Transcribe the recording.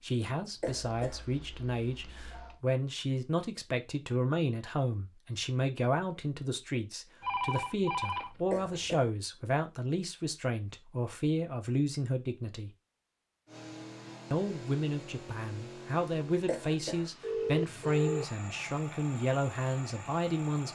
She has, besides, reached an age when she is not expected to remain at home, and she may go out into the streets, to the theatre or other shows without the least restraint or fear of losing her dignity. All women of Japan, how their withered faces, bent frames and shrunken yellow hands abide in one's